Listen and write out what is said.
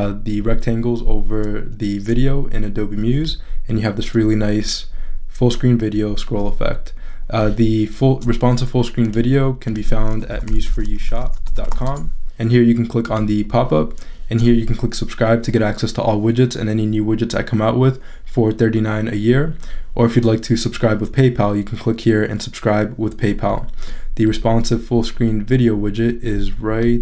the rectangles over the video in Adobe Muse, and you have this really nice full screen video scroll effect. The responsive full screen video can be found at museforyoushop.com, and here you can click on the pop-up, and here you can click subscribe to get access to all widgets and any new widgets I come out with for $39 a year. Or if you'd like to subscribe with PayPal, you can click here and subscribe with PayPal. The responsive full screen video widget is right